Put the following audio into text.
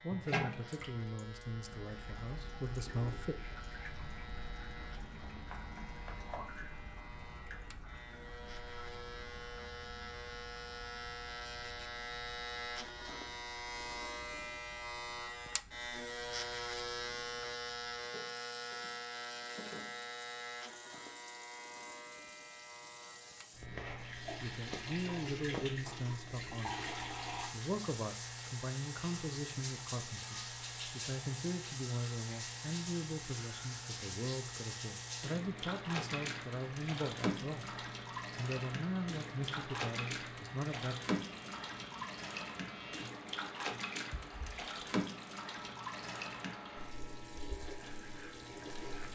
One thing I particularly noticed in this delightful house was the smell of fish. With that tiny little wooden stand stuck on it. A work of art, combining composition with carpentry, which I consider to be one of the most enviable possessions that the world could afford. But I bethought myself that I was in a boat after all, and that a man like Mr. Peabody was not of that type.